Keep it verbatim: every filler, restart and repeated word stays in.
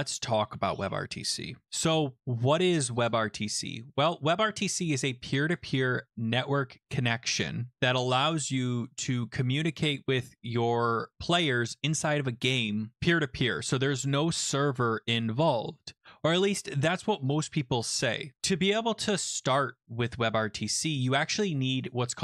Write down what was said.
Let's talk about WebRTC. So what is WebRTC? Well, WebRTC is a peer-to-peer network connection that allows you to communicate with your players inside of a game peer-to-peer. So there's no server involved. Or at least that's what most people say. To be able to start with WebRTC, you actually need what's called